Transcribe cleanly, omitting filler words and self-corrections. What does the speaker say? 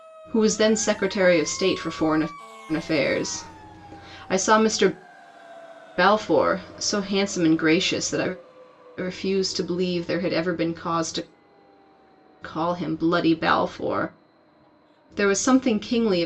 who was then Secretary of State for Foreign Affairs. I saw Mr. Balfour, so handsome and gracious that I refused to believe there had ever been cause to call him Bloody Balfour. There was something kingly